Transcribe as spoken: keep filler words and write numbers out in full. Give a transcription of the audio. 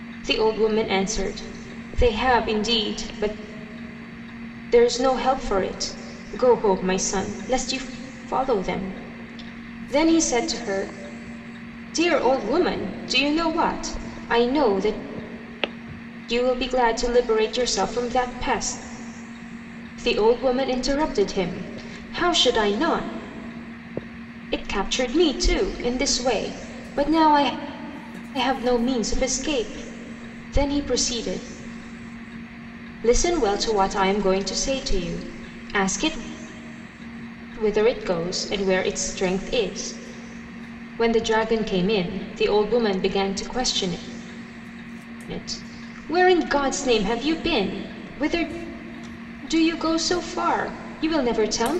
The old woman answered, "They have, indeed, but there is no help for it. Go home, my son, lest you follow them." Then he said to her, "Dear old woman, do you know what? I know that you will be glad to liberate yourself from that pest." The old woman interrupted him, "How should I not? It captured me too, in this way, but now I, I have no means of escape." Then he proceeded, "Listen well to what I am going to say to you. Ask it whither it goes and where its strength is." When the dragon came in, the old woman began to question it. "Where in God's name have you been? Whither do you go so far? You will never tell